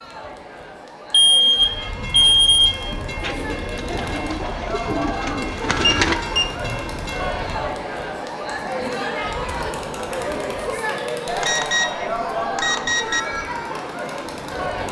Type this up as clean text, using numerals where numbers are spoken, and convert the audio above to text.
(no speech)